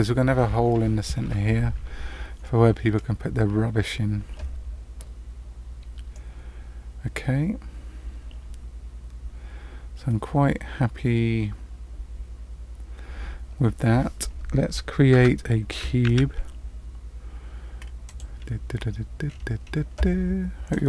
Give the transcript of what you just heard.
So we're going to have a hole in the centre here for where people can put their rubbish in. Okay. So I'm quite happy with that. Let's create a cube. Hope you're